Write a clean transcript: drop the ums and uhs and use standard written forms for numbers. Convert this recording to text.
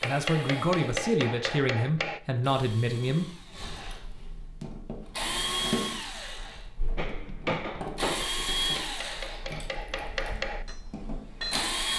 And as for Grigory Vasilyevich hearing him and not admitting him,